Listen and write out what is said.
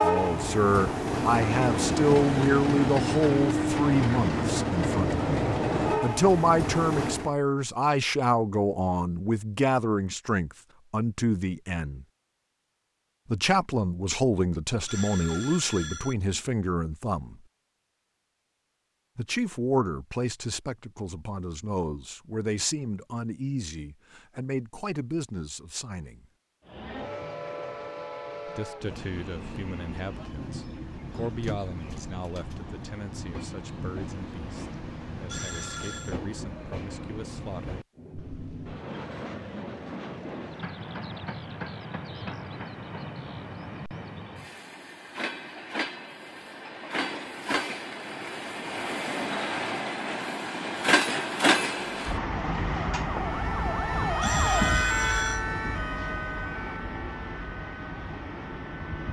Oh, sir, I have still nearly the whole 3 months in front of me. Until my term expires, I shall go on with gathering strength unto the end. The chaplain was holding the testimonial loosely between his finger and thumb. The chief warder placed his spectacles upon his nose, where they seemed uneasy, and made quite a business of signing. Destitute of human inhabitants, Corby Island is now left to the tenancy of such birds and beasts as had escaped their recent promiscuous slaughter.